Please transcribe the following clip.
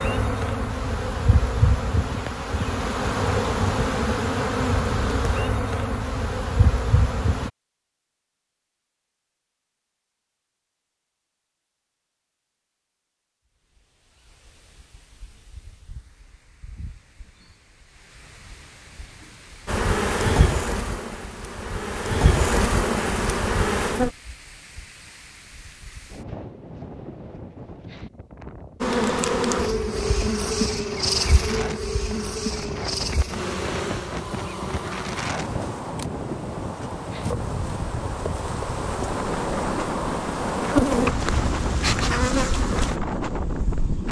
(no speech)